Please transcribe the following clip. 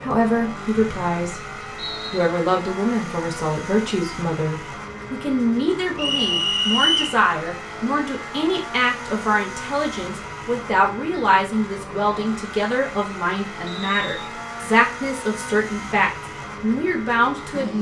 However, he replies, "Whoever loved a woman for her solid virtues, mother, we can neither believe nor desire nor do any act of our intelligence without realizing this welding together of mind and matter, exactness of certain facts, and we are bound to admit